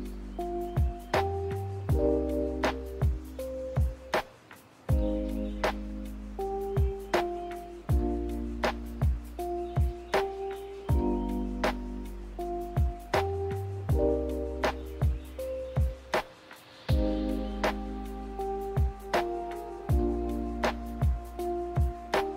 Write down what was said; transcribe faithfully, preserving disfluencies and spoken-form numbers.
(no speech)